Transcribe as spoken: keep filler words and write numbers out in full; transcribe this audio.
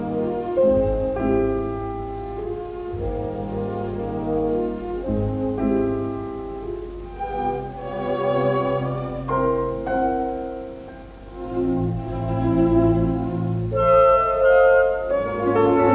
(no speech)